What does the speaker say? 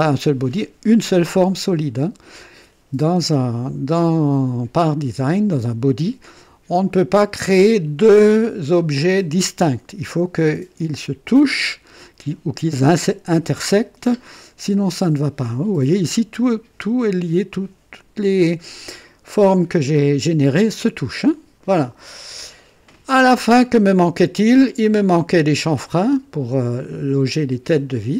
un seul body, une seule forme solide. Hein. Par design, dans un body, on ne peut pas créer deux objets distincts. Il faut qu'ils se touchent ou qu'ils intersectent, sinon ça ne va pas. Vous voyez, ici, tout est lié, toutes les formes que j'ai générées se touchent. Hein. Voilà. À la fin, que me manquait-il? Il me manquait des chanfreins pour loger les têtes de vis.